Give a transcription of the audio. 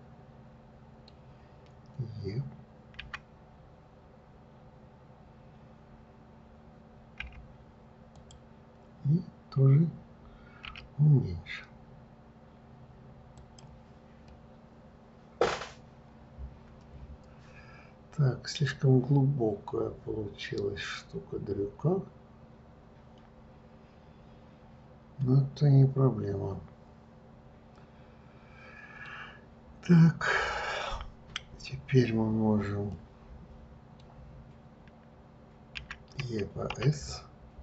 Yep. И тоже уменьшим. Так, слишком глубокая получилась штука-дрюка. Но это не проблема. Так, теперь мы можем EPS